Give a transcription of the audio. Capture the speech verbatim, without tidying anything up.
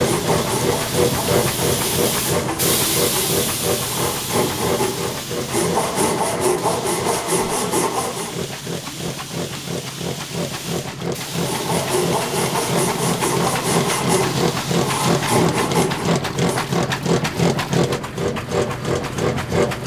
(no speech)